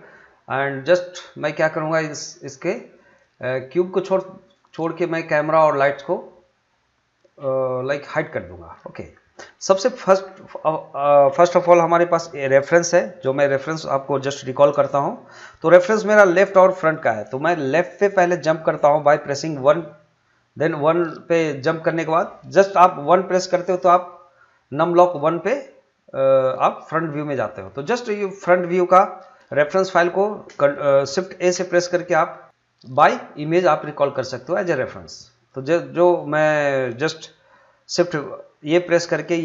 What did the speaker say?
And just मैं क्या करूँगा, इसके क्यूब को छोड़ के मैं कैमरा और लाइट्स को लाइक हाइड कर दूंगा। ओके, सबसे फर्स्ट ऑफ ऑल हमारे पास रेफरेंस है, जो मैं रेफरेंस आपको जस्ट रिकॉल करता हूं। तो रेफरेंस मेरा लेफ्ट और फ्रंट का है, तो मैं लेफ्ट पे पहले जंप करता हूं बाय प्रेसिंग 1, देन 1 पे जंप करने के बाद जस्ट आप 1 प्रेस करते हो तो आप नम लॉक 1 पे आप फ्रंट व्यू में जाते हो। तो जस्ट ये फ्रंट व्यू का रेफरेंस फाइल को शिफ्ट ए से प्रेस करके आप बाय इमेज आप रिकॉल कर सकते हो एज ए रेफरेंस। तो जो मैं जस्ट शिफ्ट ये प्रेस करके